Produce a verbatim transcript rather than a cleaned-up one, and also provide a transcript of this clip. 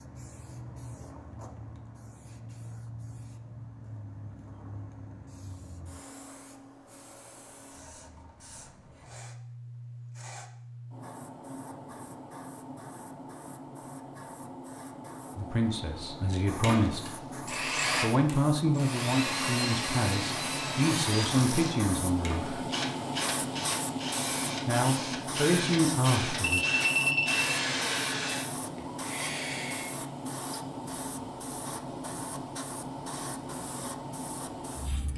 Princess, as he had promised. But when passing by the White Queen's palace, he saw some pigeons on board. Now, very soon afterwards,